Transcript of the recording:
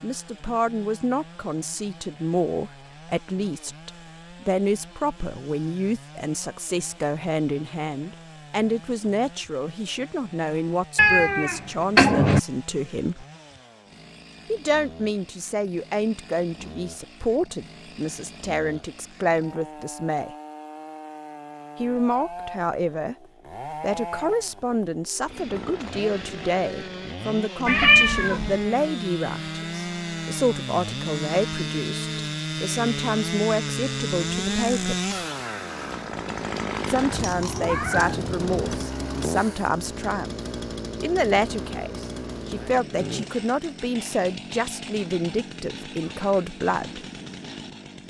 Mr. Pardon was not conceited more, at least, than is proper when youth and success go hand in hand, and it was natural he should not know in what spirit Miss Chancellor listened to him. "You don't mean to say you ain't going to be supported?" Mrs. Tarrant exclaimed with dismay. He remarked, however, that a correspondent suffered a good deal today from the competition of the lady writers, the sort of article they produced was sometimes more acceptable to the paper. Sometimes they excited remorse, sometimes triumph. In the latter case, she felt that she could not have been so justly vindictive in cold blood.